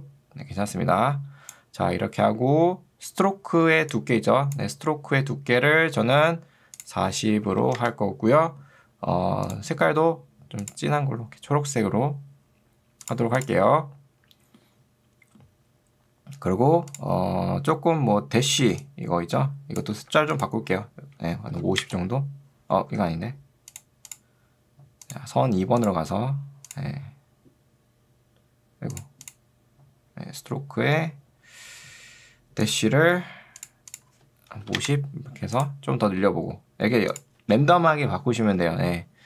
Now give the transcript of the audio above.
네, 괜찮습니다. 자, 이렇게 하고 스트로크의 두께죠. 네, 스트로크의 두께를 저는 40으로 할 거고요. 색깔도 좀 진한 걸로 이렇게 초록색으로 하도록 할게요. 그리고 조금 뭐 대쉬 이거 있죠? 이것도 숫자를 좀 바꿀게요. 네, 한 50 정도? 이거 아니네. 선 2번으로 가서 네. 그리고 네, 스트로크에 대쉬를 50 이렇게 해서 좀 더 늘려보고 이렇게 랜덤하게 바꾸시면 돼요. 네.